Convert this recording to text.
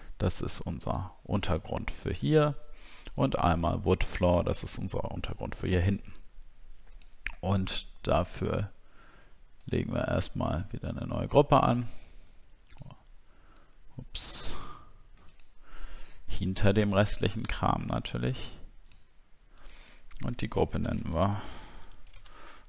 das ist unser Untergrund für hier. Und einmal Wood Floor, das ist unser Untergrund für hier hinten. Und dafür legen wir erstmal wieder eine neue Gruppe an. Ups. Hinter dem restlichen Kram natürlich. Und die Gruppe nennen wir